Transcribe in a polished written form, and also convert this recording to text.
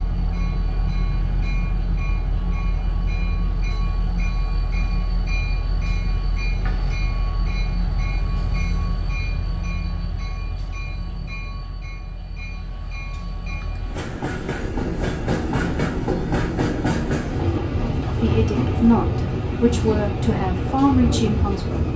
He did not, which were to have farmer Jim Huntsville.